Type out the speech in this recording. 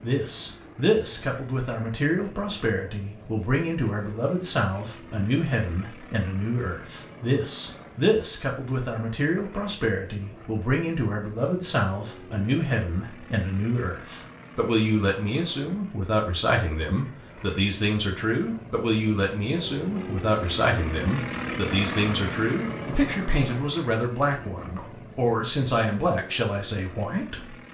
This, coupled with our material prosperity, will bring into our beloved South a new heaven and a new earth. This, coupled with our material prosperity, will bring into our beloved South a new heaven and a new earth. But will you let me assume, without reciting them, that these things are true? The picture painted was a rather black one, or since I am black, shall I say white?